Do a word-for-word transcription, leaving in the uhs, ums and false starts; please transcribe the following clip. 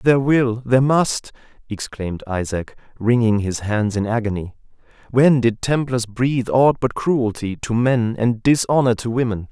"There will, there must!" exclaimed Isaac, wringing his hands in agony. "When did Templars breathe aught but cruelty to men and dishonour to women?